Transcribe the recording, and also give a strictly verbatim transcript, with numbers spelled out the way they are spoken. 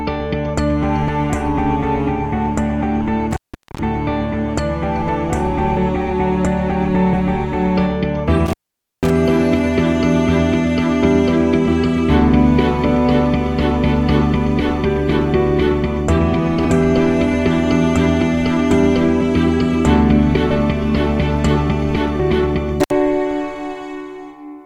(no speech)